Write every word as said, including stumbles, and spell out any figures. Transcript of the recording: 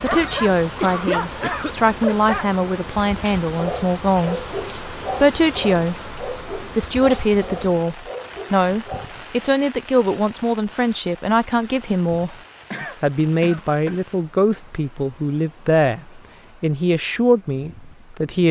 Bertuccio, cried he, striking the light hammer with a pliant handle on a small gong. Bertuccio! The steward appeared at the door. No, it's only that Gilbert wants more than friendship, and I can't give him more. It had been made by little ghost people who lived there, and he assured me that he